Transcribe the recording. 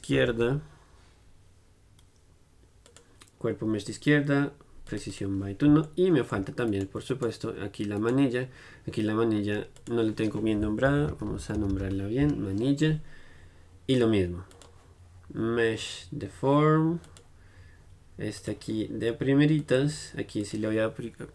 izquierda, cuerpo mesta izquierda, precisión byte 1, y me falta también, por supuesto, aquí la manilla. Aquí la manilla no la tengo bien nombrada, vamos a nombrarla bien, manilla, y lo mismo, mesh deform, aquí de primeritas, aquí sí le voy a